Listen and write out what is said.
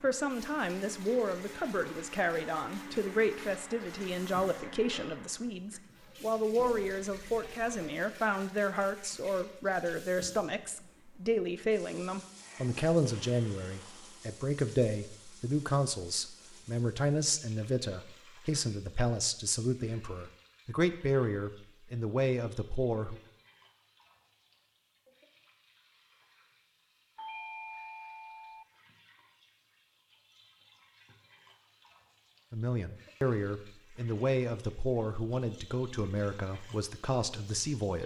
For some time, this war of the cupboard was carried on, to the great festivity and jollification of the Swedes, while the warriors of Fort Casimir found their hearts, or rather their stomachs, daily failing them. On the calends of January, at break of day, the new consuls, Mamertinus and Navita, hastened to the palace to salute the emperor. The great barrier in the way of the poor barrier in the way of the poor who wanted to go to America was the cost of the sea voyage.